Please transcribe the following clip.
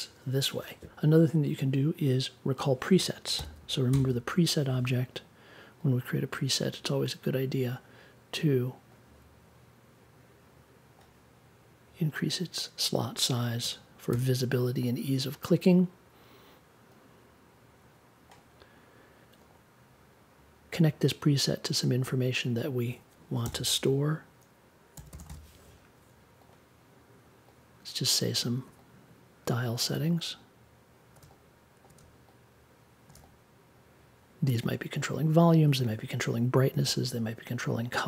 this way. Another thing that you can do is recall presets. So remember the preset object. When we create a preset, it's always a good idea to increase its slot size for visibility and ease of clicking. Connect this preset to some information that we want to store. Let's just say some dial settings. These might be controlling volumes, they might be controlling brightnesses, they might be controlling color.